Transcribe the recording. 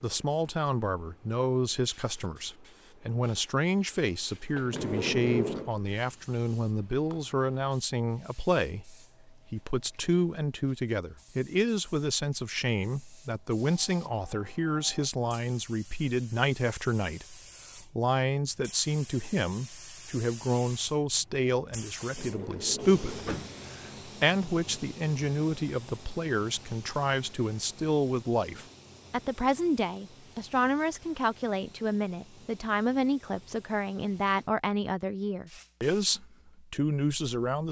The small-town barber knows his customers, and when a strange face appears to be shaved on the afternoon when the bills are announcing a play, he puts 2 and 2 together. It is with a sense of shame that the wincing author hears his lines repeated night after night, lines that seem to him to have grown so stale and disreputably stupid, and which the ingenuity of the players contrives to instill with life. At the present day, astronomers can calculate to a minute the time of an eclipse occurring in that or any other year. Is 2 nooses around the